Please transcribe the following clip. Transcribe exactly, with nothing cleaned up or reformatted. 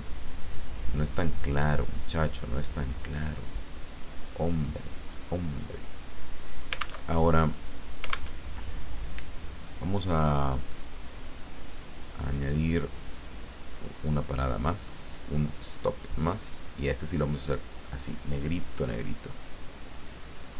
No es tan claro, muchacho, no es tan claro. Hombre, hombre. Ahora vamos a añadir una parada más, un stop más, y a este sí lo vamos a hacer así, negrito, negrito.